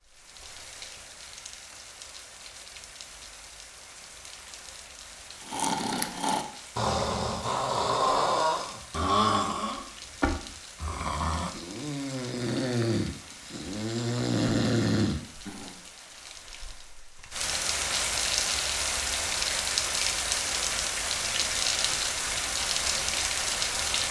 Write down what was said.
(no speech)